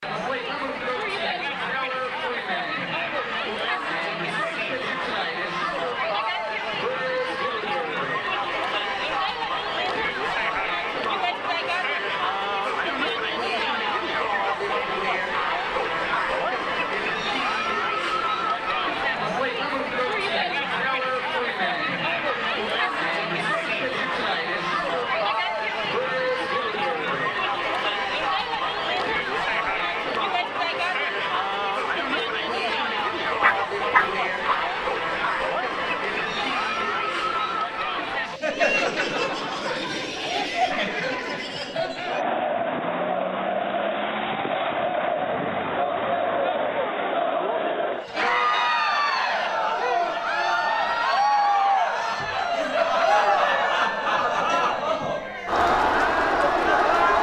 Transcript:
(no speech)